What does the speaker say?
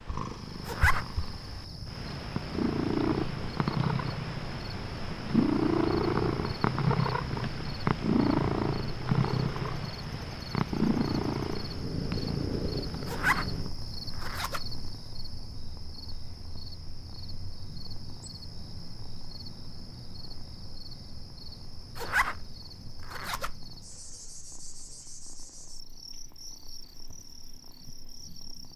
(no speech)